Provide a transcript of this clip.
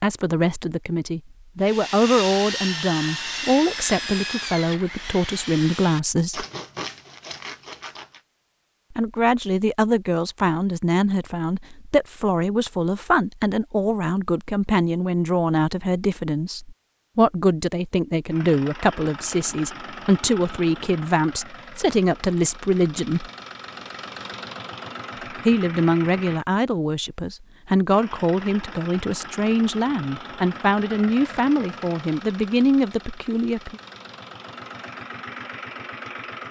As for the rest of the committee, they were overawed and dumb, all except the little fellow with the tortoise-rimmed glasses. And gradually the other girls found, as Nan had found, that Florrie was full of fun, and an all-round good companion when drawn out of her diffidence. What good do they think they can do, a couple of sissies and 2 or 3 kid vamps, setting up to lisp religion? He lived among regular idol worshippers, and God called him to go into a strange land and founded a new family for him, the beginning of the peculiar people.